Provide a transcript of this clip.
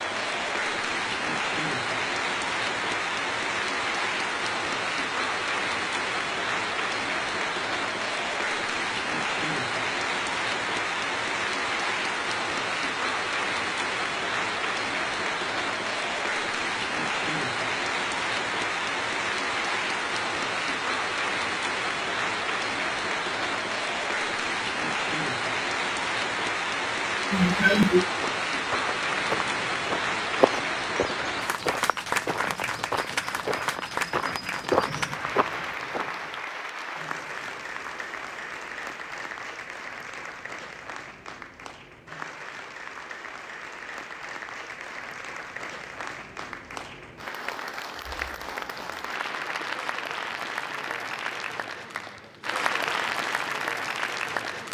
(no speech)